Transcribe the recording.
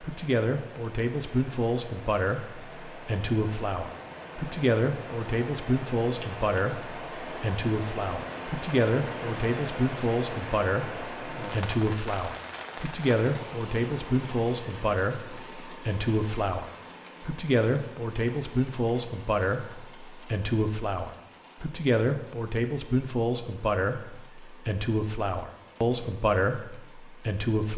Put together 4 tablespoonfuls of butter and 2 of flour. Put together 4 tablespoonfuls of butter and 2 of flour. Put together 4 tablespoonfuls of butter and 2 of flour. Put together 4 tablespoonfuls of butter and 2 of flour. Put together 4 tablespoonfuls of butter and 2 of flour. Put together 4 tablespoonfuls of butter and 2 of flour. Of butter and 2 of flour.